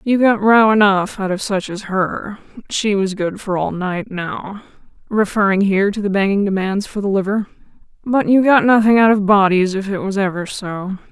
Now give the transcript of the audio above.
You got row enough out of such as her. She was good for all night now. Referring here to the banging demands for the liver. But you got nothing out of bodies if it was ever so.